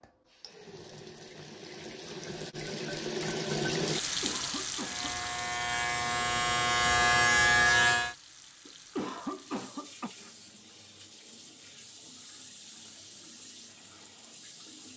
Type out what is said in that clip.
(no speech)